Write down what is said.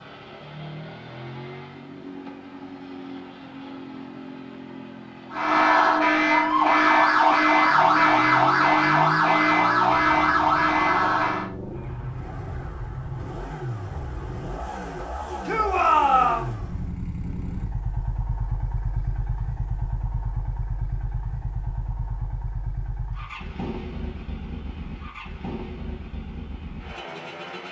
(no speech)